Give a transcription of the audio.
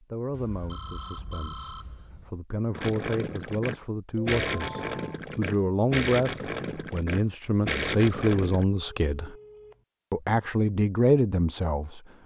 There were other moments of suspense, for the pianoforte as well as for the two watchers, who drew a long breath when the instrument safely was on the skid. Actually degraded themselves